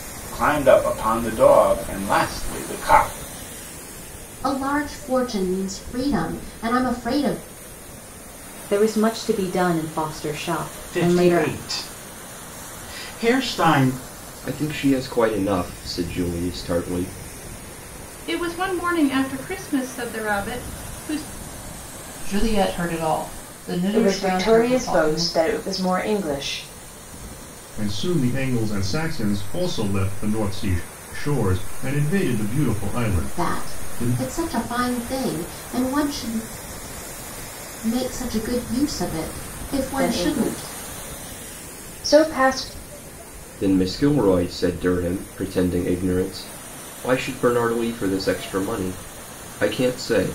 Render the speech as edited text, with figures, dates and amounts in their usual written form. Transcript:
climbed up upon the dog, and lastly the cock. A large fortune means freedom, and I'm afraid of... There was much to be done in Foster's shop. 58. And later... Herr Stein... I think she has quite enough, said Julius tartly. It was one morning after Christmas, said the rabbit, whose... Juliet heard it all. It was Victoria's boast that it was more English. And soon the Angles and Saxons also left the North Sea shores and invaded the beautiful island. It's such a fine thing, and one should make such a good use of it, if one shouldn't. So passed... Then Miss Gilroy, said Durham, pretending ignorance. Why should Bernard leave for this extra money? I can't say.